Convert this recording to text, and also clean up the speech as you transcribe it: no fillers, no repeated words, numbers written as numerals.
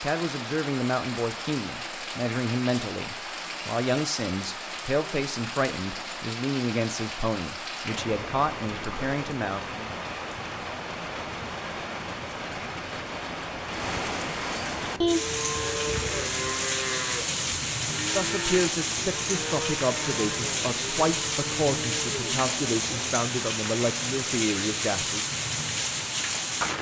Cad was observing the mountain boy keenly, measuring him mentally, while young Simms, pale-faced and frightened, was leaning against his pony, which he had caught and was preparing to mount. Thus appears the spectroscopic observations are quite accordant with the calculations founded on the molecular theory of gases.